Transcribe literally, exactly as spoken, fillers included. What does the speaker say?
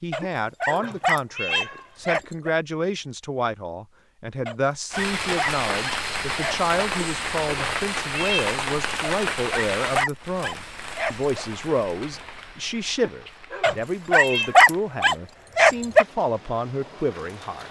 He had, on the contrary, sent congratulations to Whitehall, and had thus seemed to acknowledge that the child who was called the Prince of Wales was rightful heir of the throne. Voices rose. She shivered, and every blow of the cruel hammer seemed to fall upon her quivering heart.